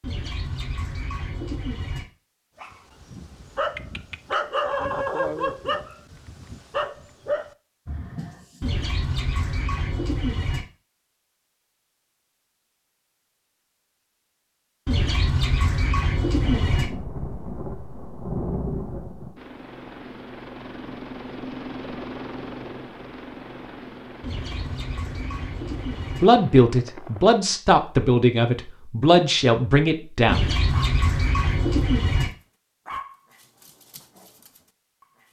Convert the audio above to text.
Blood built it. Blood stopped the building of it. Blood shall bring it down.